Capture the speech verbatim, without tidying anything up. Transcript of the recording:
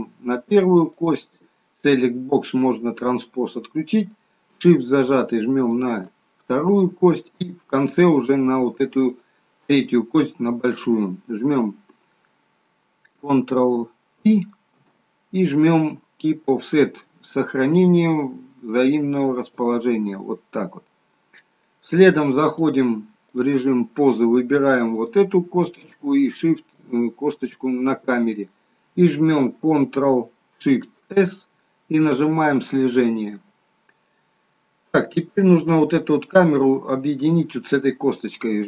на первую кость Select Box можно транспоз отключить. Shift зажатый жмем на вторую кость и в конце уже на вот эту третью кость, на большую. Жмем контрол и и жмем Keep Offset с сохранением взаимного расположения. Вот так вот. Следом заходим в режим позы, выбираем вот эту косточку и Shift косточку на камере. И жмем контрол Shift эс и нажимаем слежение. Так, теперь нужно вот эту вот камеру объединить вот с этой косточкой.